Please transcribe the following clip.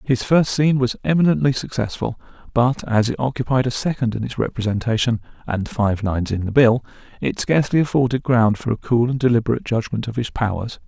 His first scene was eminently successful, but as it occupied a second in its representation, and 5 lines in the bill, it scarcely afforded ground for a cool and deliberate judgment of his powers.